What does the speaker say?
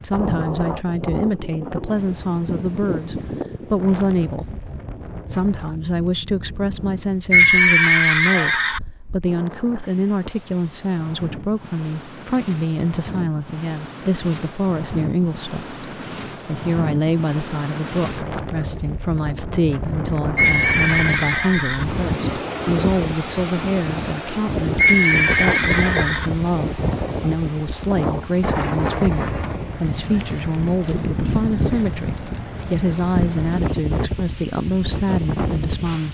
Sometimes I tried to imitate the pleasant songs of the birds, but was unable. Sometimes I wished to express my sensations in my own mode, but the uncouth and inarticulate sounds which broke from me frightened me into silence again. This was the forest near Ingolstadt, and here I lay by the side of a brook, resting from my fatigue until I felt tormented by hunger and thirst. He was old, with silver hairs and a countenance beaming with benevolence and love. The younger was slight and graceful in his figure, and his features were molded with the finest symmetry, yet his eyes and attitude expressed the utmost sadness and despondency.